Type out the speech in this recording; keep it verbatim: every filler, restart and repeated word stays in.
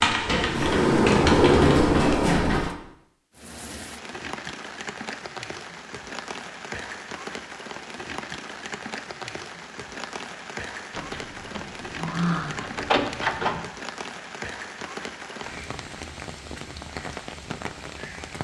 (no speech)